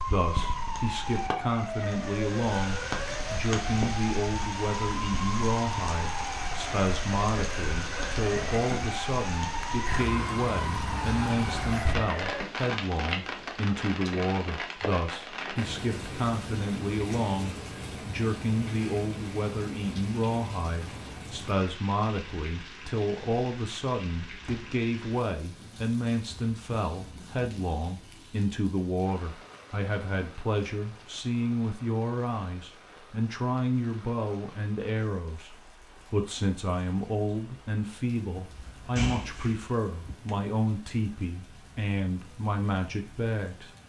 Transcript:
Thus he skipped confidently along, jerking the old weather-eaten rawhide spasmodically, till all of a sudden it gave way, and Langston fell headlong into the water. Thus he skipped confidently along, jerking the old weather-eaten rawhide spasmodically, till all of a sudden it gave way, and Langston fell headlong into the water. I have had pleasure seeing with your eyes, and trying your bow and arrows, but since I am old and feeble, I much prefer my own teepee and my magic bags.